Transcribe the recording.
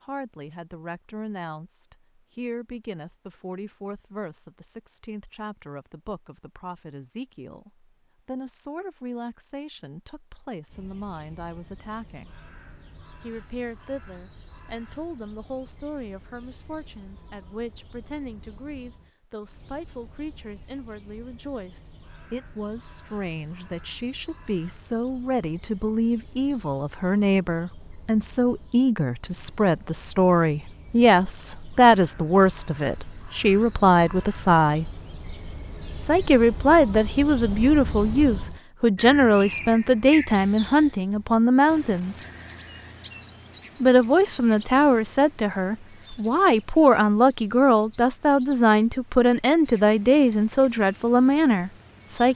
Hardly had the rector announced, "Here beginneth the 44th verse of the 16th chapter of the book of the prophet Ezekiel," than a sort of relaxation took place in the mind I was attacking. He repaired thither, and told them the whole story of her misfortunes, at which, pretending to grieve, those spiteful creatures inwardly rejoiced. It was strange that she should be so ready to believe evil of her neighbor, and so eager to spread the story. "Yes, that is the worst of it," she replied with a sigh. Psyche replied that he was a beautiful youth, who generally spent the daytime in hunting upon the mountains. But a voice from the tower said to her, "Why, poor unlucky girl, dost thou design to put an end to thy days in so dreadful a manner?" Psyche